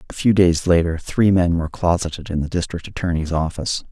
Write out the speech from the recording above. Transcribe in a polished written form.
A few days later, 3 men were closeted in the district attorney's office.